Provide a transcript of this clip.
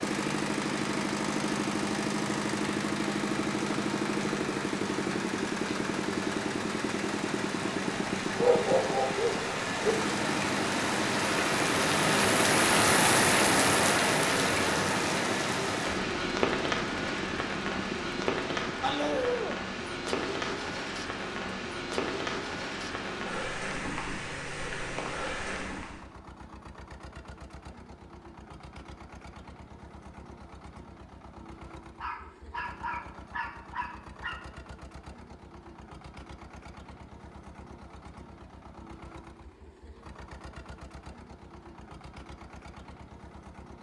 (no speech)